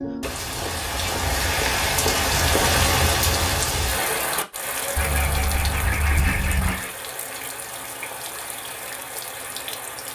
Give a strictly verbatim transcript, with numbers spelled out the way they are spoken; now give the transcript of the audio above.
(no speech)